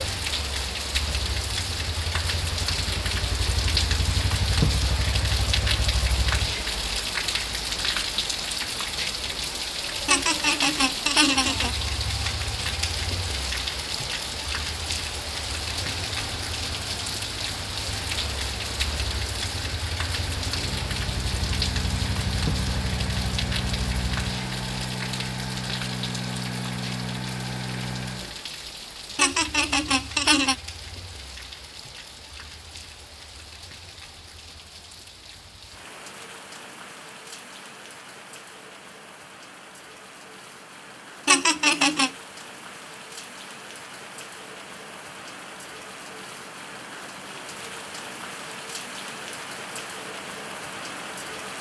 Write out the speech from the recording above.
(no speech)